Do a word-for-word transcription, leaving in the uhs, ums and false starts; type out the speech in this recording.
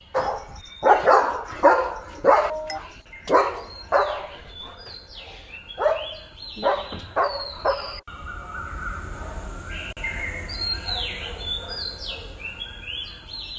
(no speech)